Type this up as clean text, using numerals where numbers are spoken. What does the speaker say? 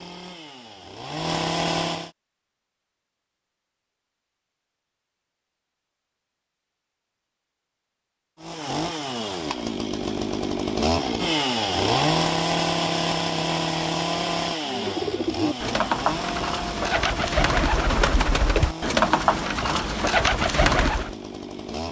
(no speech)